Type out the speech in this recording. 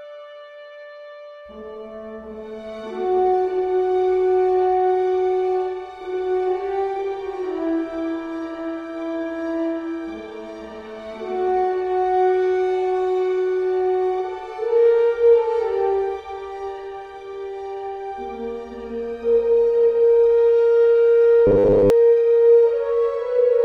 (no speech)